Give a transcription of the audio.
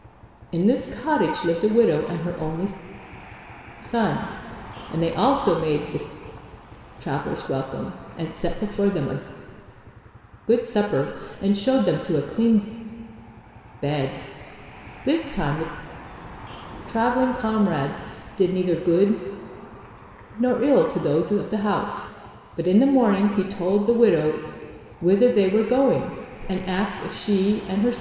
In this cottage lived a widow and her only son, and they also made the travelers welcome, and set before them a good supper, and showed them to a clean bed. This time the traveling comrade did neither good nor ill to those of the house, but in the morning he told the widow whither they were going, and asked if she and her